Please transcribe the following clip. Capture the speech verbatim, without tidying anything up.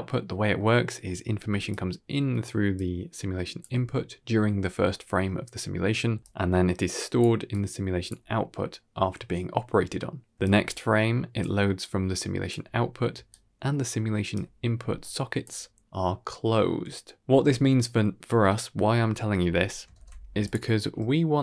output, the way it works is information comes in through the simulation input during the first frame of the simulation, and then it is stored in the simulation output after being operated on. The next frame, it loads from the simulation output, and the simulation input sockets are closed. What this means for, for us, why I'm telling you this, is because we want